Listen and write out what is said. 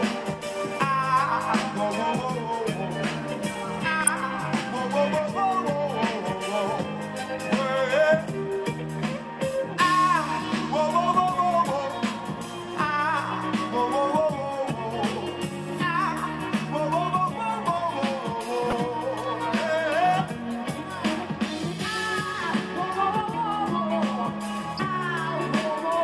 (no speech)